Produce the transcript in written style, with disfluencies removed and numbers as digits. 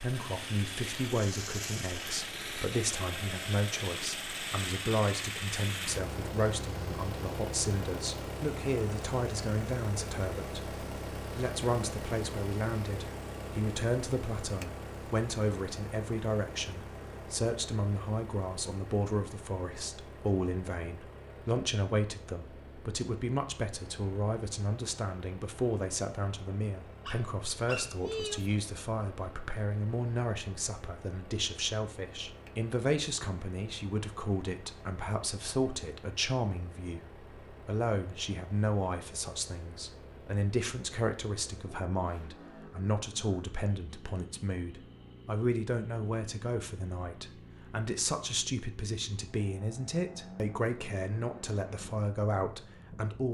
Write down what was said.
Pencroff knew 50 ways of cooking eggs, but this time he had no choice, and was obliged to content himself with roasting them under the hot cinders. "Look here, the tide is going down," said Herbert. "Let's run to the place where we landed." He returned to the plateau, went over it in every direction, searched among the high grass on the border of the forest, all in vain. Luncheon awaited them, but it would be much better to arrive at an understanding before they sat down to the meal. Pencroff's first thought was to use the fire by preparing a more nourishing supper than a dish of shellfish. In vivacious company she would have called it, and perhaps have thought it, a charming view. Alone she had no eye for such things, an indifference characteristic of her mind, and not at all dependent upon its mood. "I really don't know where to go for the night, and it's such a stupid position to be in, isn't it?" Take great care not to let the fire go out, and